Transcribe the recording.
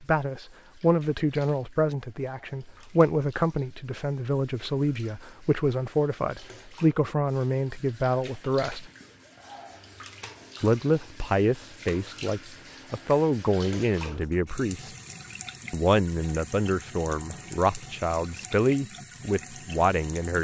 Battus, one of the 2 generals present at the action, went with a company to defend the village of Silegia, which was unfortified. Lycophron remained to give battle with the rest. Bloodless pious faced like a fellow going in to be a priest. One in the thunderstorm, Rothschild, Billy, with wadding in her